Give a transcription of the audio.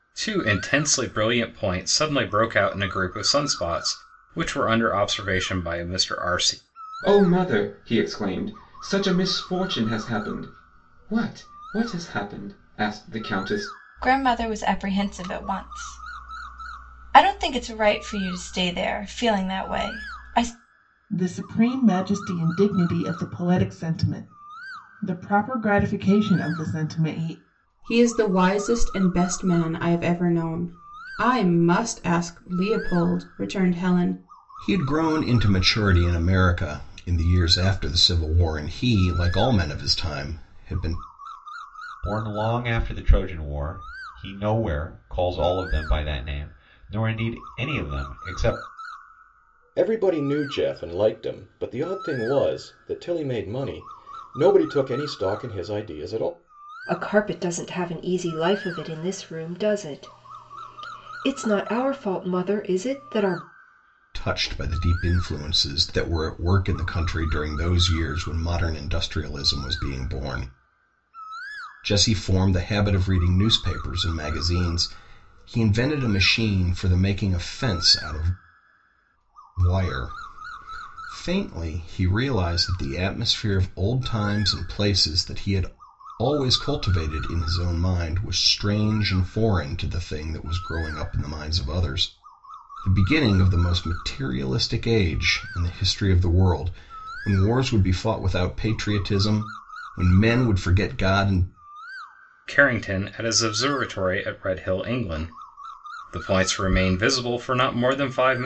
2 intensely brilliant points suddenly broke out in a group of sunspots, which were under observation by Mr. Darcy. "Oh, Mother!" he exclaimed. "Such a misfortune has happened!" "What has happened?" asked the Countess. Grandmother was apprehensive at once. "I don't think it's right for you to stay there, feeling that way. The supreme majesty and dignity of the poetic sentiment. The proper gratification of the sentiment. He is the wisest and best man I have ever known. I must ask Leopold," returned Helen. He had grown into maturity in America in the years after the Civil War, and he, like all men of his time, had been born long after the Trojan War. He nowhere calls all of them by that name, nor indeed any of them, except... Everybody knew Jeff and liked him, but the odd thing was that till he made money, nobody took any stock in his ideas at all. A carpet doesn't have an easy life of it in this room, does it? It's not our fault, Mother, is it, that our... Touched by the deep influences that were at work in the country during those years when modern industrialism was being born. Jesse formed the habit of reading newspapers and magazines. He invented a machine for the making of fence out of wire. Faintly, he realized that the atmosphere of old times and places that he had always cultivated in his own mind was strange and foreign to the thing that was growing up in the minds of others. The beginning of the most materialistic age in the history of the world, when wars would be fought without patriotism, when men would forget God and... Carrington at his observatory at Red Hill, England. The points remained visible for not more than 5 minutes.